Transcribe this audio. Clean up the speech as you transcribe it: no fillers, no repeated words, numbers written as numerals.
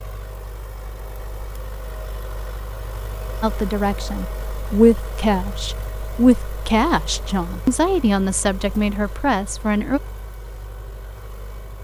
out the direction. With cash. With cash, John. Anxiety on the subject made her press for an